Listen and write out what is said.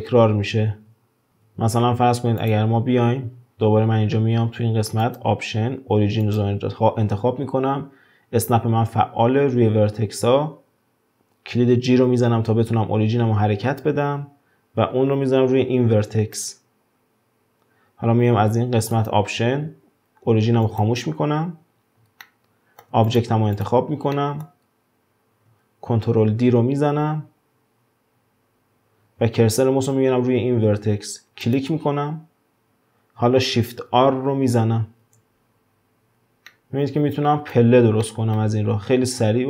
تکرار میشه. مثلا فرض کنید اگر ما بیایم دوباره من اینجا میام تو این قسمت آپشن اوریجین رو انتخاب میکنم، اسنپ من فعاله روی ورتکس ها، کلید جی رو میزنم تا بتونم اوریجینم رو حرکت بدم و اون رو میزنم روی این ورتکس. حالا میام از این قسمت آپشن اوریجینم رو خاموش میکنم، آبجکتم رو انتخاب میکنم، کنترل دی رو میزنم و کرسر موس رو میبینم روی این ورتکس، کلیک میکنم، حالا شیفت آر رو میزنم. میبینید که میتونم پله درست کنم از این راه خیلی سریع